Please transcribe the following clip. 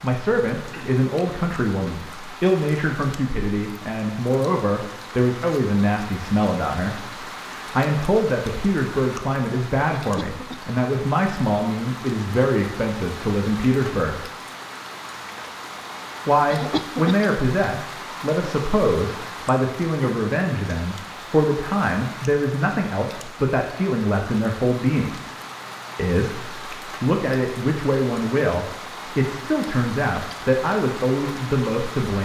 My servant is an old country woman, ill-natured from stupidity, and, moreover, there was always a nasty smell about her. I am told that the Petersburg climate is bad for me, and that with my small means it is very expensive to live in Petersburg. Why, when they are possessed, let us suppose, by the feeling of revenge then, for the time there is nothing else but that feeling left in their whole being. Look at it which way one will, it still turns out that I was always the most to blame.